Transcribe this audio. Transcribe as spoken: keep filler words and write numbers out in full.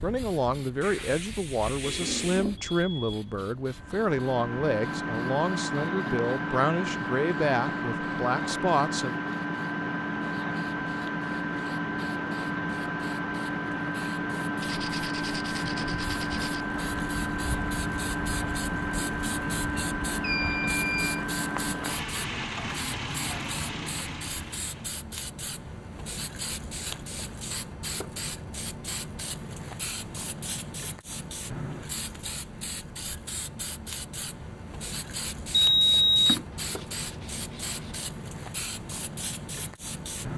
Running along the very edge of the water was a slim, trim little bird with fairly long legs, a long, slender bill, brownish-gray back with black spots, and